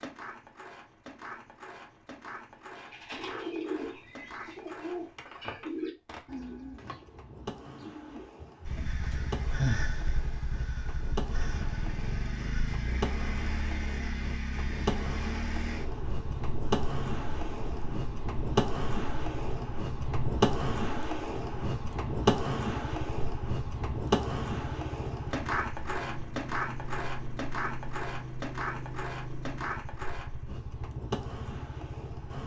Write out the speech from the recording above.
(no speech)